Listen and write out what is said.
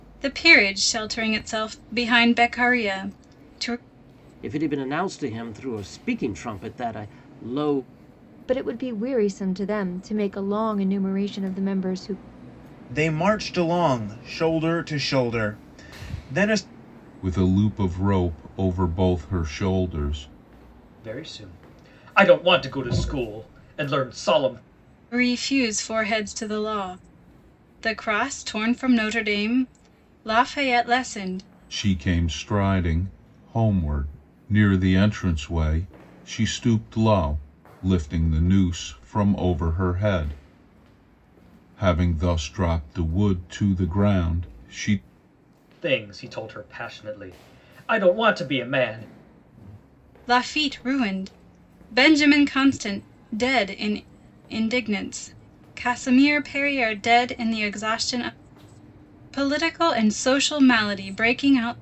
The peerage sheltering itself behind Beccaria. If it had been announced to him through a speaking trumpet that a low... But it would be wearisome to them to make a long enumeration of the members who... They marched along, shoulder to shoulder. Then with a loop of rope over both her shoulders. Very soon. I don't want to go to school and learn solemn... Refuse foreheads to the law. The cross torn from Notre Dame, Lafayette lessened. She came striding homeward. Near the entranceway, she stooped low, lifting the noose from over her head. Having thus dropped the wood to the ground, she... Things, he told her passionately. I don't want to be a man. Lafitte ruined. Benjamin Constant dead in indignance. Casimir Perier dead in the exhaustion of... Political and social malady breaking out